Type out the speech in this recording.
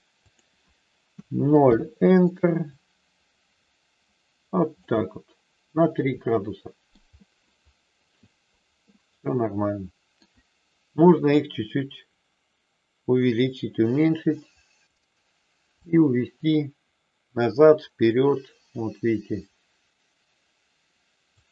0, Enter. Вот так вот. На 3 градуса. Все нормально. Можно их чуть-чуть увеличить, уменьшить. И увести назад, вперед. Вот видите.